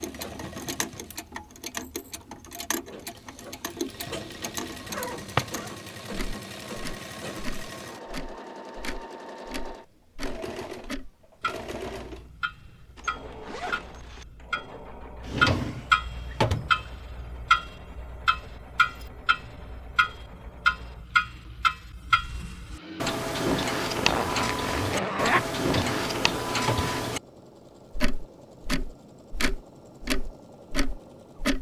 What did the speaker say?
(no speech)